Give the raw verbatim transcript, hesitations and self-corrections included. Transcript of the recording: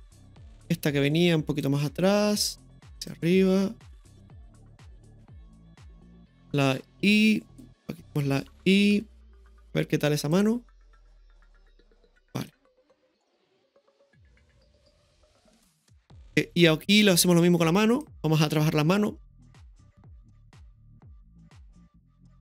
Esta que venía un poquito más atrás. Hacia arriba. La I. Aquí tenemos la I. A ver qué tal esa mano. Vale. Y aquí lo hacemos lo mismo con la mano. Vamos a trabajar la mano.